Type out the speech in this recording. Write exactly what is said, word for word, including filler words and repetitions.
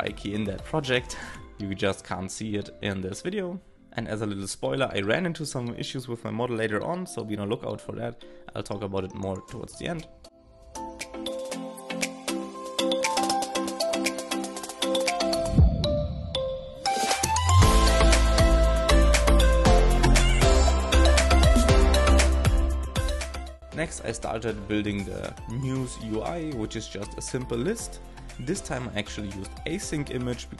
key in that project. You just can't see it in this video. And as a little spoiler, I ran into some issues with my model later on, so be on the lookout for that. I'll talk about it more towards the end. Next, I started building the news U I, which is just a simple list. This time I actually used async image